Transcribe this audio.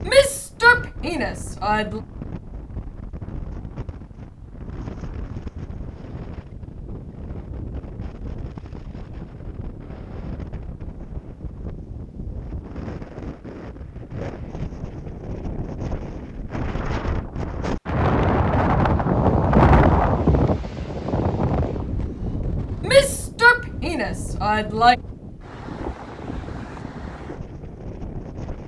Mr. Penis! Mr. Penis! I'd like